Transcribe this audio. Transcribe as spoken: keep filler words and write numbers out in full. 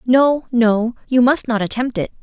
No, no, you must not attempt it.